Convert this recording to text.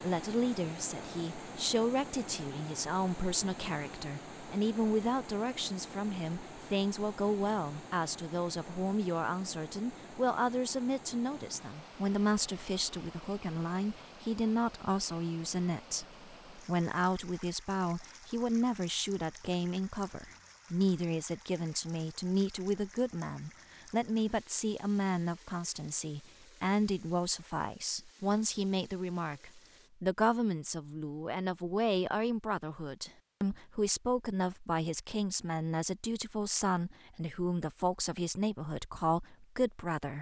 "Let a leader," said he, "show rectitude in his own personal character, and even without directions from him, things will go well. As to those of whom you are uncertain, will others omit to notice them?" When the master fished with hook and line, he did not also use a net. When out with his bow, he would never shoot at game in cover. "Neither is it given to me to meet with a good man. Let me but see a man of constancy, and it will suffice." Once he made the remark, "The governments of Lu and of Wei are in brotherhood. Who is spoken of by his kinsmen as a dutiful son, and whom the folks of his neighborhood call good brother.